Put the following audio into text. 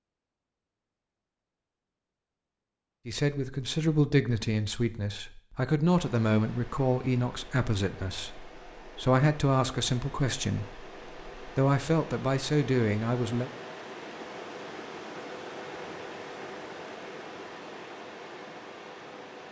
He said with considerable dignity and sweetness. I could not at the moment recall Enoch's appositeness, so I had to ask a simple question, though I felt that by so doing I was